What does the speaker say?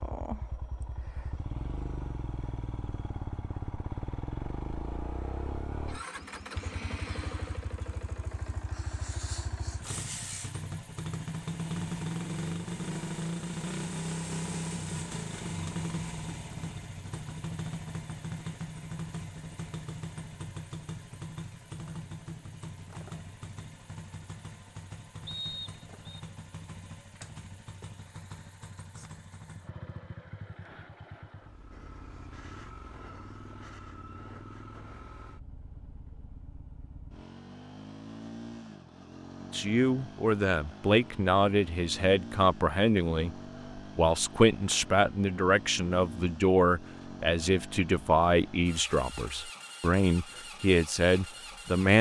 Oh. You or them? Blake nodded his head comprehendingly, whilst Quentin spat in the direction of the door as if to defy eavesdroppers. "Brain," he had said, "the man